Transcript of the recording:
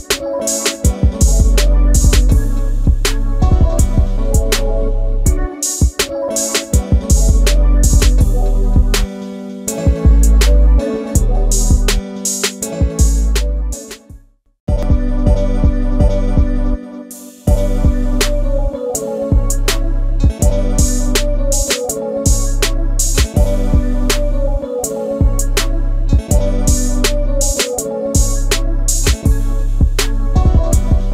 (no speech)